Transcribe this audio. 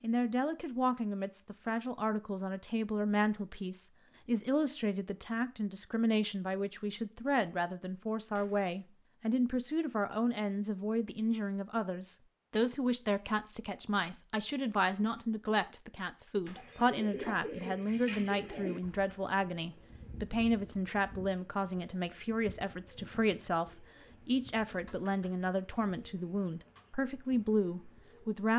In their delicate walking amidst the fragile articles on a table or mantel–piece is illustrated the tact and discrimination by which we should thread rather than force our way, and in pursuit of our own ends avoid the injuring of others. Those who wish their cats to catch mice, I should advise not to neglect the cat's food. Caught in a trap, it had lingered the night through in dreadful agony, the pain of its entrapped limb causing it to make furious efforts to free itself, each effort but lending another torment to the wound. Perfectly blue, with round